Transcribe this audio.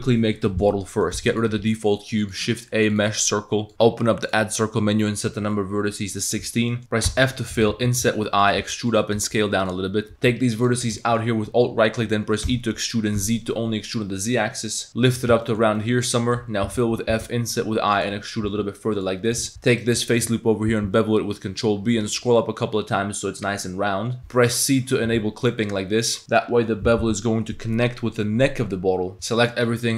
make the bottle first. Get rid of the default cube, Shift A, mesh circle, open up the add circle menu and set the number of vertices to 16. Press F to fill, inset with I, extrude up and scale down a little bit. Take these vertices out here with Alt right click, then press E to extrude and Z to only extrude on the Z axis. Lift it up to around here somewhere. Now fill with F, inset with I and extrude a little bit further like this. Take this face loop over here and bevel it with Control B and scroll up a couple of times so it's nice and round. Press C to enable clipping like this. That way the bevel is going to connect with the neck of the bottle. Select everything